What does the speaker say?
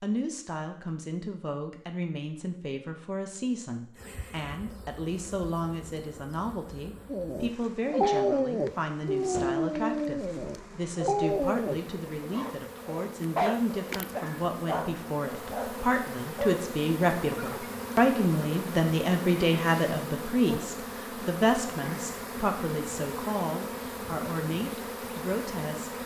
A new style comes into vogue and remains in favor for a season, and, at least so long as it is a novelty, people very generally find the new style attractive. This is due partly to the relief it affords in being different from what went before it, partly to its being reputable. Strikingly than the everyday habit of the priest, the vestments, properly so called, are ornate, grotesque,